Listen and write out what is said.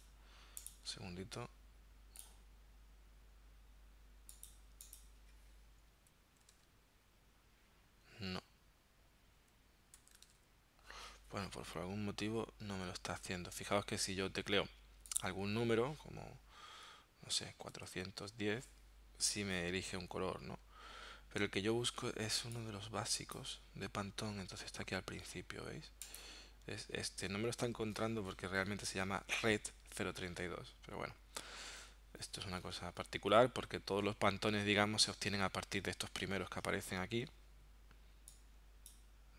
Un segundito. No. Bueno, por algún motivo no me lo está haciendo. Fijaos que si yo tecleo algún número, como, no sé, 410, sí me elige un color, ¿no? Pero el que yo busco es uno de los básicos de Pantone, entonces está aquí al principio, ¿veis? Es este, no me lo está encontrando porque realmente se llama Red 032, pero bueno, esto es una cosa particular porque todos los Pantones, digamos, se obtienen a partir de estos primeros que aparecen aquí,